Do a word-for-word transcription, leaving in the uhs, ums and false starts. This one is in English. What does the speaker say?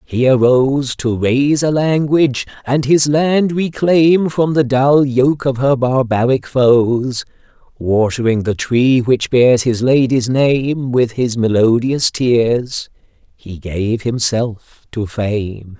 He arose to raise a language, and his land reclaim from the dull yoke of her barbaric foes, watering the tree which bears his lady's name with his melodious tears. He gave himself to fame.